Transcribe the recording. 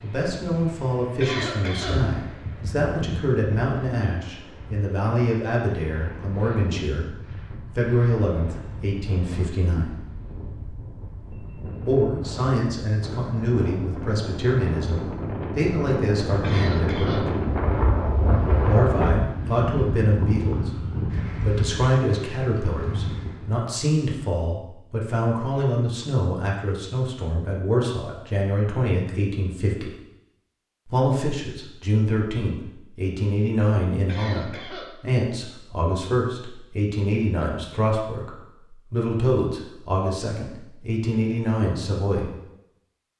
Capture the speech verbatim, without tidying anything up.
The best known fall of fishes from the sky is that which occurred at Mountain Ash in the Valley of Aberdare, Glamorganshire, February eleventh, eighteen fifty-nine. Or science and its continuity with Presbyterianism, data like this are hand at work. Larvae thought to have been of beetles, but described as caterpillars, not seen to fall, but found crawling on the snow after a snowstorm at Warsaw, January twentieth, eighteen fifty. Fall of fishes, June thirteenth, eighteen eighty-nine in Holland. Ants, August first, eighteen eighty-nine, Strasbourg. Little toads, August second, eighteen eighty-nine, Savoy.